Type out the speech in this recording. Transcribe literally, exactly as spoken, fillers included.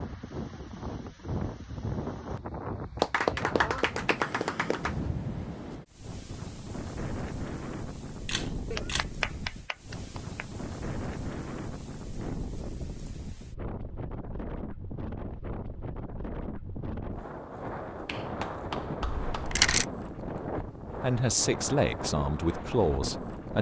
And has six legs armed with claws.